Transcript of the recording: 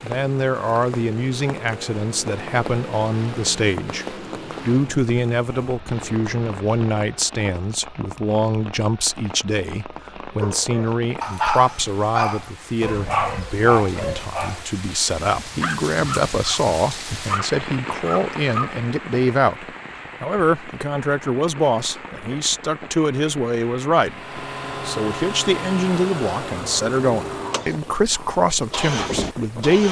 Then there are the amusing accidents that happen on the stage. Due to the inevitable confusion of one-night stands with long jumps each day, when scenery and props arrive at the theater barely in time to be set up, he grabbed up a saw and said he'd crawl in and get Dave out. However, the contractor was boss, and he stuck to it his way was right. So we hitched the engine to the block and set her going. A crisscross of timbers, with Dave